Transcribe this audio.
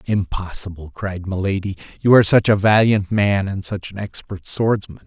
"Impossible," cried Milady. "You are such a valiant man and such an expert swordsman.